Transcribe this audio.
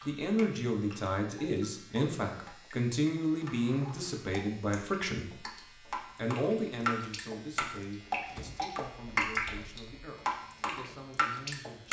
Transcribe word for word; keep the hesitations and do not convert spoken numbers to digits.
The energy of the tides is, in fact, continually being dissipated by friction, and all the energy so dissipated is taken from the rotation of the Earth. The sum of the moves of